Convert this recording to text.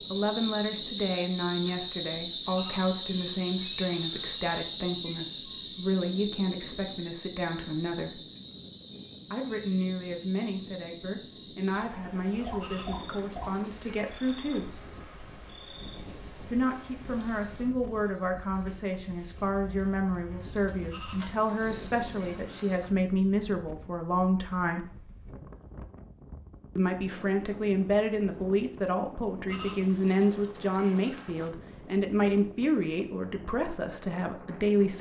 11 letters today and 9 yesterday, all couched in the same strain of ecstatic thankfulness. Really, you can't expect me to sit down to another. I've written nearly as many, said Egbert, and I've had my usual business correspondence to get through too. Do not keep from her a single word of our conversation as far as your memory will serve you, and tell her especially that she has made me miserable for a long time. You might be frantically embedded in the belief that all poetry begins and ends with John Masefield, and it might infuriate or depress us to have a daily